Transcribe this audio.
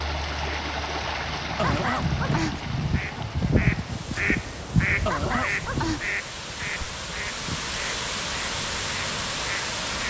(no speech)